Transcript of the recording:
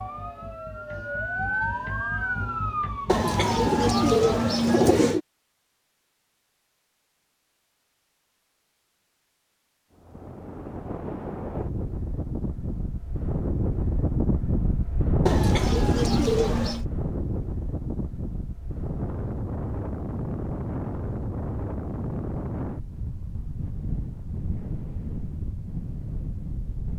(no speech)